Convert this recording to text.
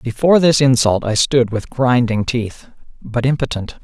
Before this insult I stood with grinding teeth, but impotent.